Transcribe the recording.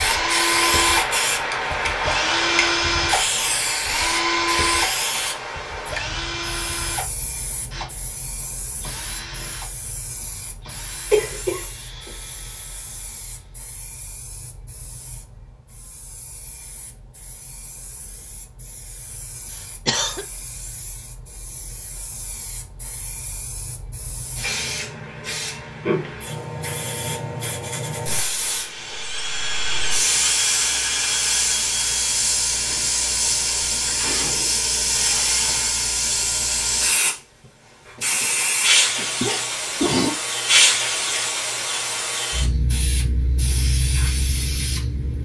(no speech)